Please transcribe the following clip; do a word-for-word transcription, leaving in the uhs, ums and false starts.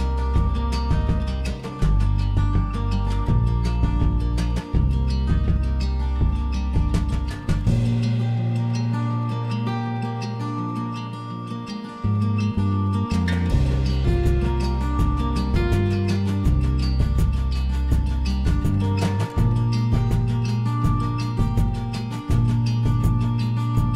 (no speech)